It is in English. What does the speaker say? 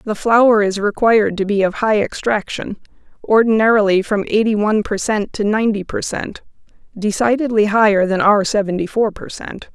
The flour is required to be of high extraction, ordinarily from 81% to 90%, decidedly higher than our 74%.